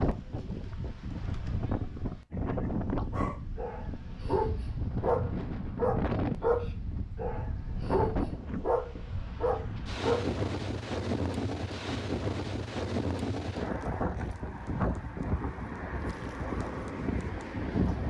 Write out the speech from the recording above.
(no speech)